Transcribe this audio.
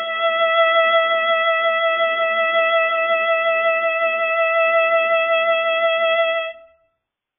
(no speech)